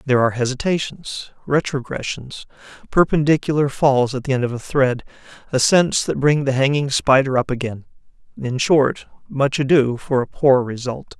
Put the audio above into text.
There are hesitations, retrogressions, perpendicular falls at the end of a thread, ascents that bring the hanging spider up again. In short, much ado for a poor result.